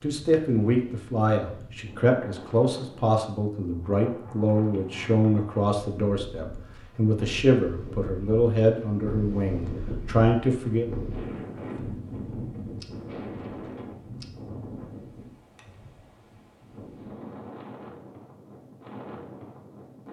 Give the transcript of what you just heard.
Too stiff and weak to fly out, she crept as close as possible to the bright glow which shone across the doorstep, and with a shiver put her little head under her wing, trying to forget